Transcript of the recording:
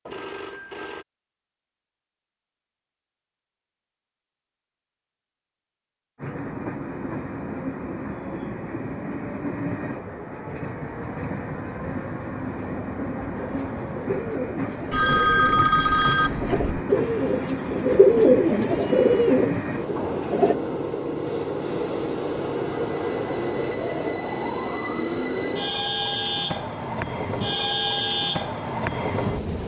(no speech)